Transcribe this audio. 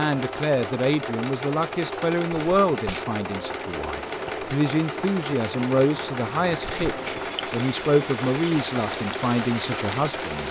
Anne declared that Adrian was the luckiest fellow in the world in finding such a wife, and his enthusiasm rose to the highest pitch when he spoke of Marie's luck in finding such a husband.